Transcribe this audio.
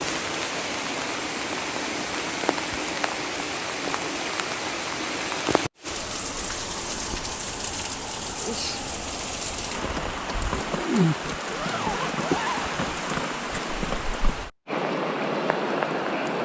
(no speech)